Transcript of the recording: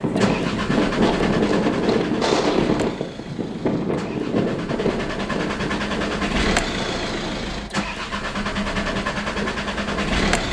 (no speech)